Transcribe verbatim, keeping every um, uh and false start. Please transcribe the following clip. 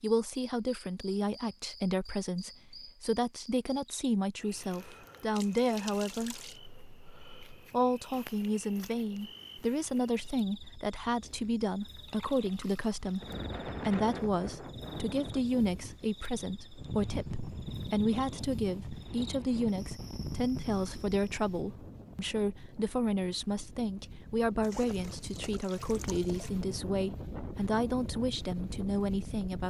you will see how differently I act in their presence, so that they cannot see my true self. Down there, however, all talking is in vain. There is another thing that had to be done according to the custom, and that was to give the eunuchs a present or tip, and we had to give each of the eunuchs ten taels for their trouble. I'm sure the foreigners must think we are barbarians to treat our court ladies in this way, and I don't wish them to know anything about